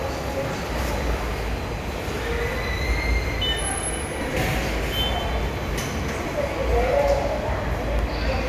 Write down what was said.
(no speech)